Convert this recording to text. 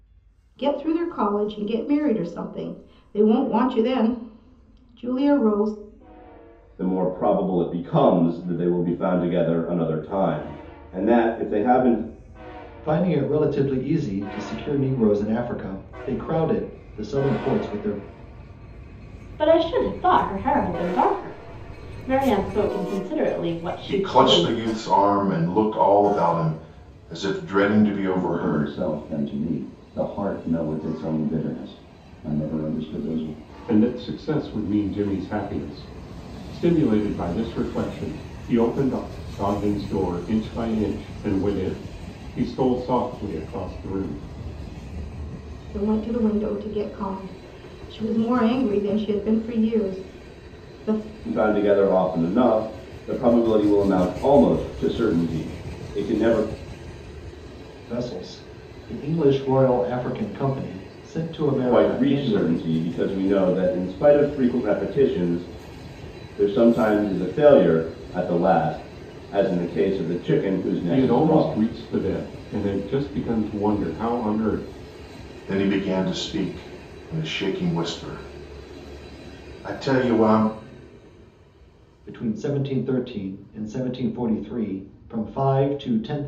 Get through their college and get married or something. They won't want you then. Julia rose. The more probable it becomes that they will be found together another time. And that, if they haven't... Finding it relatively easy to secure Negroes in Africa, they crowded the southern ports with their... But I should have thought her hair had been darker. Marianne spoke inconsiderately what she... He clutched the youth's arm and looked all about him, as if dreading to be overheard. Herself and to me, the heart met with its own bitterness. I never understood those words. And that success would mean Jimmy's happiness. Stimulated by this reflection, he opened up Ogden's door inch by inch and went in. He stole softly across the room. They went to the window to get calm. She was more angry than she had been for years. Found together often enough, the probability will amount almost to certainty. It can never... Vessels. The English Royal African Company sent to America... Quite reach certainty, because we know that in spite of frequent repetitions, there sometimes is a failure at the last, as in the case of the chicken whose neck... He had almost reached the bed, and had just begun to wonder how on earth... Then he began to speak in a shaking whisper. I tell you, between 1713 and 1743, from 5 to 10